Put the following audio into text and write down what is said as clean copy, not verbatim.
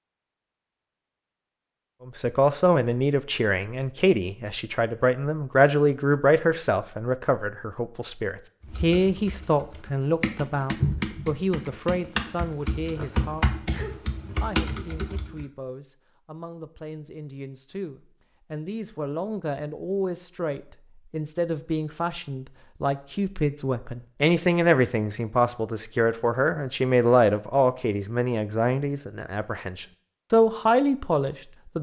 Homesick also and in need of cheering, and Katie, as she tried to brighten them, gradually grew bright herself and recovered her hopeful spirit. Here he stopped and looked about, for he was afraid the sun would hear his heart. I had seen hickory bows among the Plains Indians too, and these were longer and always straight, instead of being fashioned like Cupid's weapon. Anything and everything seemed possible to secure it for her, and she made light of all Katie's many anxieties and apprehensions. So highly polished